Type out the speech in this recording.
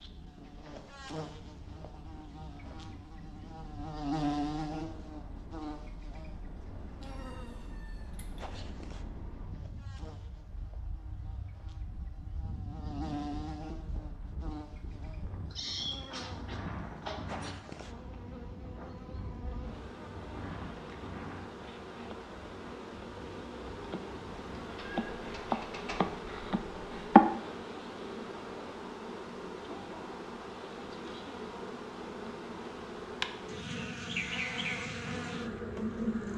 (no speech)